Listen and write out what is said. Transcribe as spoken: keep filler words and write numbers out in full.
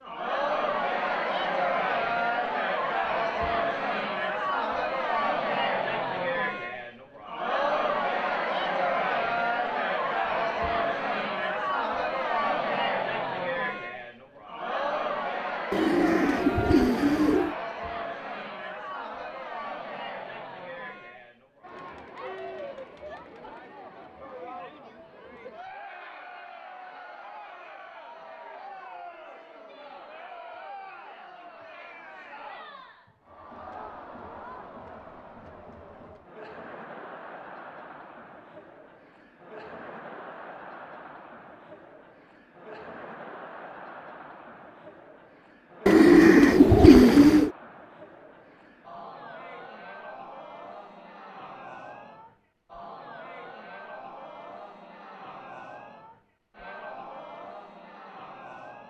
(no speech)